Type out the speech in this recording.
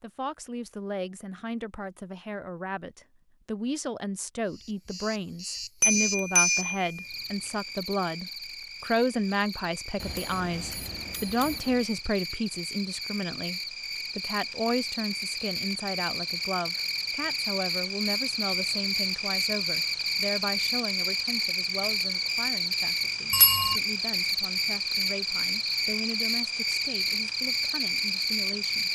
The fox leaves the legs and hinder parts of a hare or rabbit. The weasel and stoat eat the brains, and nibble about the head, and suck the blood. Crows and magpies peck at the eyes. The dog tears his prey to pieces indiscriminately. The cat always turns the skin inside out like a glove. Cats, however, will never smell the same thing twice over, thereby showing a retentive as well as an acquiring faculty, constantly bent upon theft and rapine, though in a domestic state it is full of cunning and dissimulation.